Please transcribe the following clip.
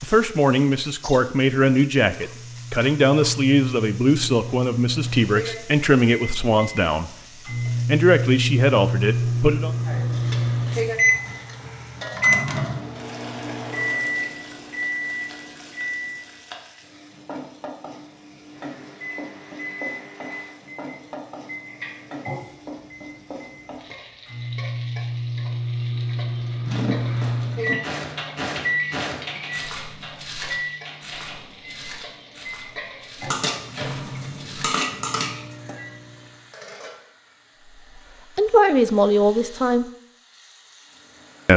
The first morning, Mrs. Cork made her a new jacket, cutting down the sleeves of a blue silk one of Mrs. Tebrick's and trimming it with swan's down. And directly she had altered it, put it on. Where is Molly all this time?